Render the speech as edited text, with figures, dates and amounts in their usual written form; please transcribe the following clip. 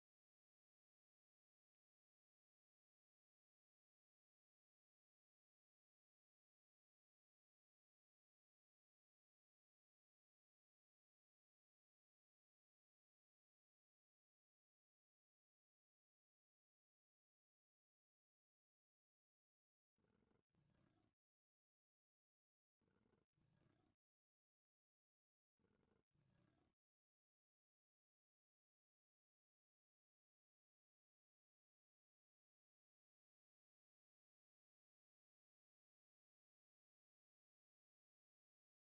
(no speech)